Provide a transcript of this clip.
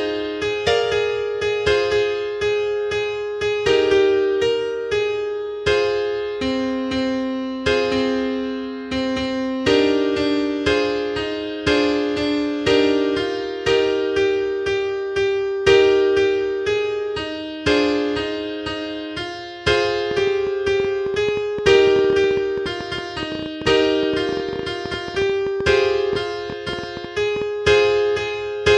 (no speech)